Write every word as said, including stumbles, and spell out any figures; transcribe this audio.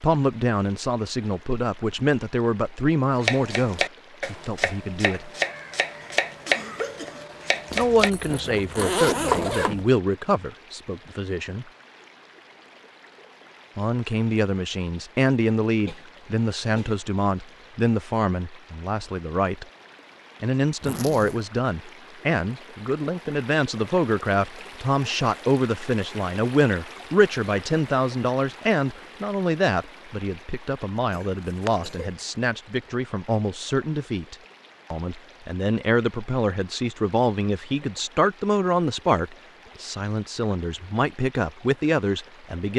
Tom looked down and saw the signal put up, which meant that there were but three miles more to go. He felt that he could do it. No one can say for a certainty that he will recover, spoke the physician. On came the other machines, Andy in the lead, then the Santos Dumont, then the Farman, and lastly the Wright. In an instant more it was done, and, a good length in advance of the Foger craft, Tom shot over the finish line, a winner, richer by ten thousand dollars, and, not only that, but he had picked up a mile that had been lost and had snatched victory from almost certain defeat. And then, ere the propeller had ceased revolving, if he could start the motor on the spark, the silent cylinders might pick up with the others and begin